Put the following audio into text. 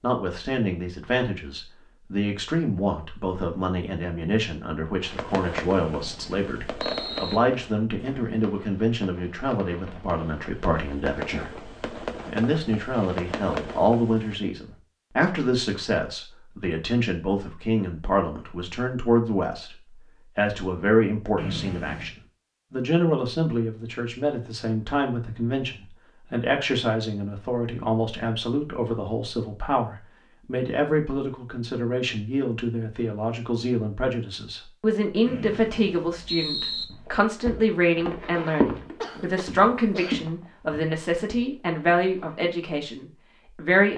Notwithstanding these advantages, the extreme want both of money and ammunition under which the Cornish royalists labored obliged them to enter into a convention of neutrality with the parliamentary party in Devonshire, and this neutrality held all the winter season. After this success, the attention both of king and parliament was turned toward the west, as to a very important scene of action. The General Assembly of the Church met at the same time with the convention, and exercising an authority almost absolute over the whole civil power, made every political consideration yield to their theological zeal and prejudices. He was an indefatigable student, constantly reading and learning, with a strong conviction of the necessity and value of education, very